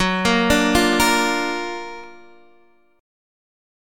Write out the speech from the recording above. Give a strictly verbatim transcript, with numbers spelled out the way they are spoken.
(no speech)